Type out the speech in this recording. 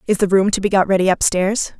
Is the room to be got ready upstairs?